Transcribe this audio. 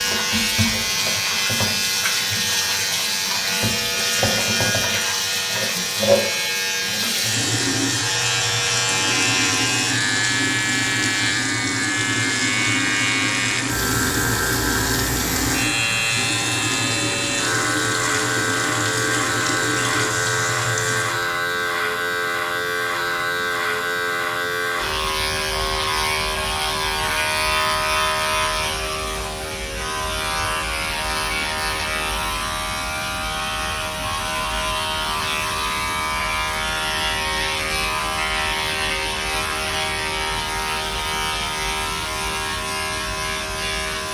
(no speech)